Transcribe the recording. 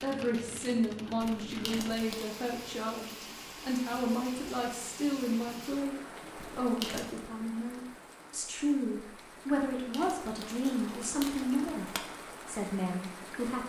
Every sin of mine she will lay to her charge, and how am I to lie still in my thought? Oh, that if I know. It's true, whether it was but a dream or something more, said Mary, who had